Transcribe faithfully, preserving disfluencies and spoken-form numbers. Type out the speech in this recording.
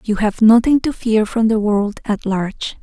You have nothing to fear from the world at large.